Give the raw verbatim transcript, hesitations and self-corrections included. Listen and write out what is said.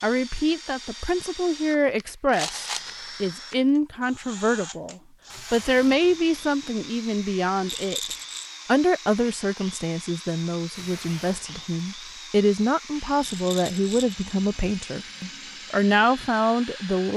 I repeat that the principle here expressed is incontrovertible, but there may be something even beyond it. Under other circumstances than those which invested him, it is not impossible that he would have become a painter. Are now found the